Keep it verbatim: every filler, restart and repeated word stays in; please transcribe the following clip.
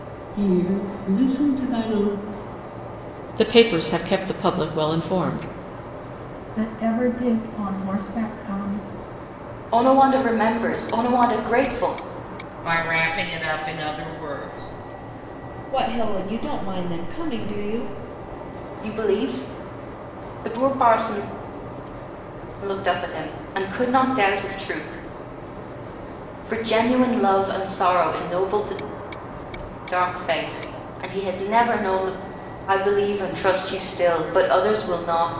Here, listen to thine own. The papers have kept the public well informed. That ever did on horseback come. Onawandah remembers, Onawandah grateful. By wrapping it up in other words. What, Helen, you don't mind them coming, do you? You believe? The poor parson looked up at him and could not doubt his truth. For genuine love and sorrow ennobled the dark face, and he had never known the I believe and trust you still, but others will not.